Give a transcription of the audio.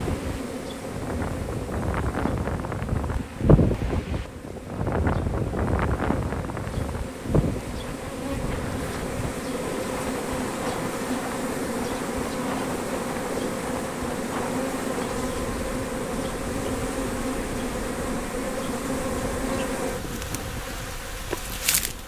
(no speech)